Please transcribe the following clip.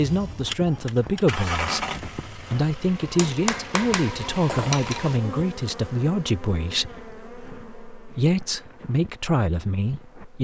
is not the strength of the bigger boys, and I think it is yet early to talk of my becoming greatest of the Ojibways. Yet make trial of me,